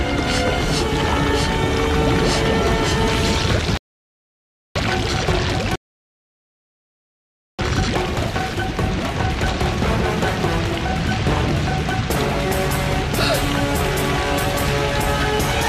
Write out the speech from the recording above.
(no speech)